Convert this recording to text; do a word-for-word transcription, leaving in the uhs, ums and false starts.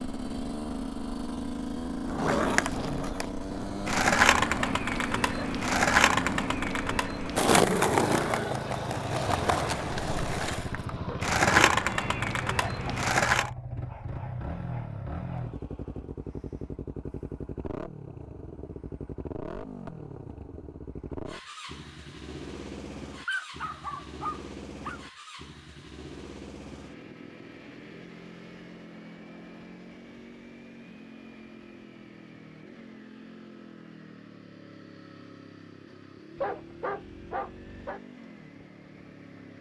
(no speech)